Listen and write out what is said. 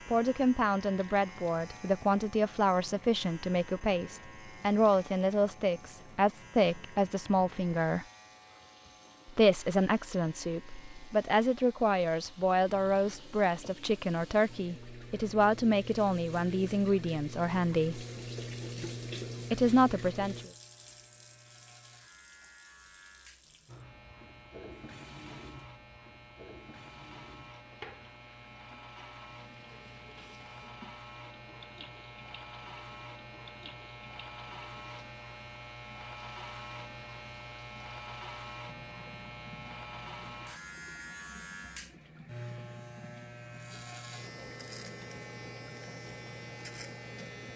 Pour the compound on the breadboard with a quantity of flour sufficient to make a paste, and roll it in little sticks as thick as the small finger. This is an excellent soup, but as it requires boiled or roast breast of chicken or turkey, it is well to make it only when these ingredients are handy. It is not a pretentious